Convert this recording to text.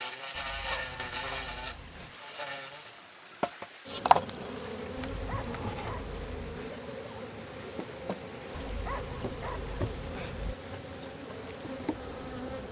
(no speech)